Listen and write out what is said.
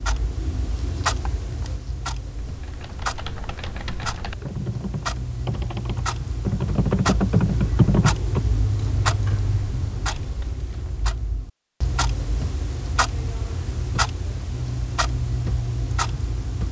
(no speech)